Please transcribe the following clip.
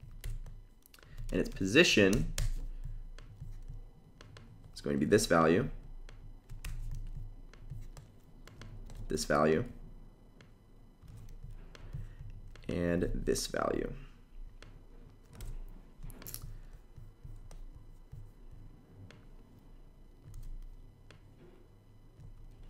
and its position is going to be this value, and this value.